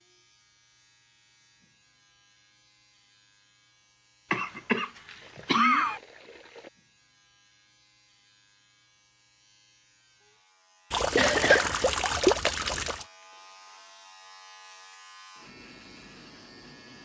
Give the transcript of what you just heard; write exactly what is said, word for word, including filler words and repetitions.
(no speech)